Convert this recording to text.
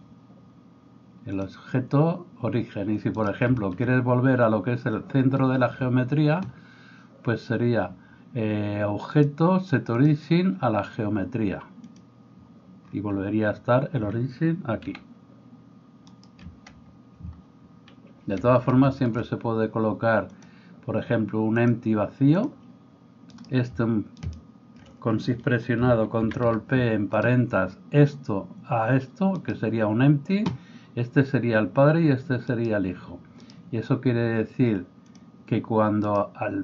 el objeto origen. Y si por ejemplo quieres volver a lo que es el centro de la geometría, pues sería objeto set origin a la geometría y volvería a estar el origen aquí. De todas formas, siempre se puede colocar, por ejemplo, un empty vacío, esto con shift presionado, control P, emparentas esto a esto, que sería un empty. Este sería el padre y este sería el hijo. Y eso quiere decir que cuando al